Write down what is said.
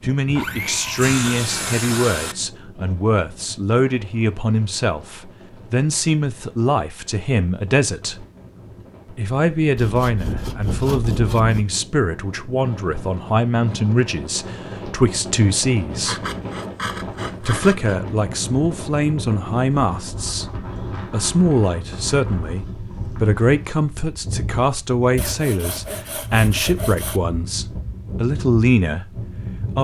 Too many extraneous heavy words and worths loaded he upon himself, then seemeth life to him a desert. If I be a diviner, and full of the divining spirit which wandereth on high mountain ridges, twixt two seas, to flicker like small flames on high masts, a small light certainly, but a great comfort to cast away sailors and shipwrecked ones, a little leaner,